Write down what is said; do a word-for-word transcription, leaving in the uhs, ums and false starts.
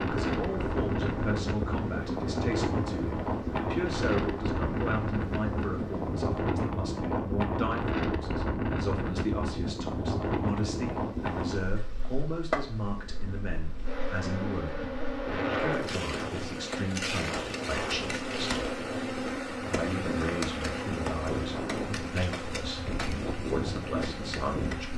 as in all forms of personal combat distasteful to him, pure cerebral does not go out and fight for reform as often as the muscular, nor die for causes as often as the osseous talks. Modesty and reserve almost as marked in the men as in the women. Characterized this extreme courage by achievements. By even raised my clear eyes, thankfulness towards the blessed sun which